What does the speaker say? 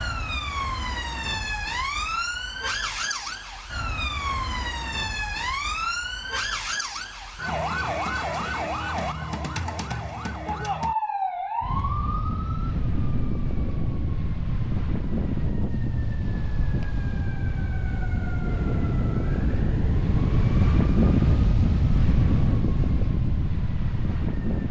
(no speech)